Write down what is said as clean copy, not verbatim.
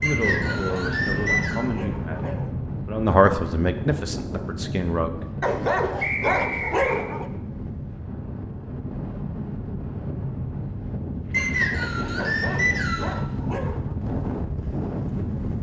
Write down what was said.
Middle of the floor snuggled a common new companion, but on the hearth was a magnificent leopard skin rug.